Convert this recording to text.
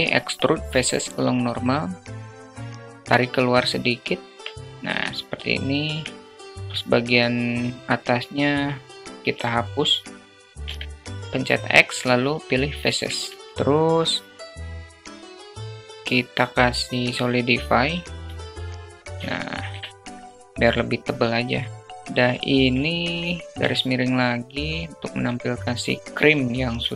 extrude faces along normal, tarik keluar sedikit. Nah, seperti ini. Terus bagian atasnya kita hapus, pencet X lalu pilih faces. Terus kita kasih solidify. Nah, biar lebih tebal aja. Udah, ini garis miring lagi untuk menampilkan si cream yang sudah